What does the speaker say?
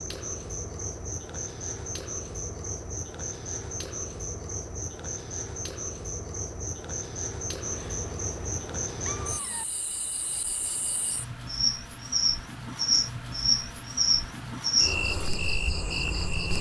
(no speech)